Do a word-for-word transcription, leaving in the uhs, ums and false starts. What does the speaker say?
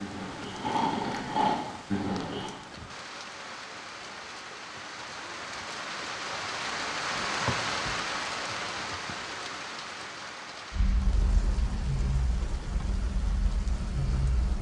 (no speech)